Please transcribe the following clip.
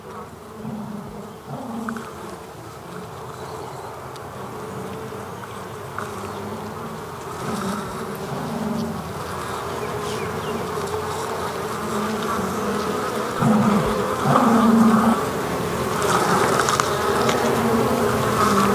(no speech)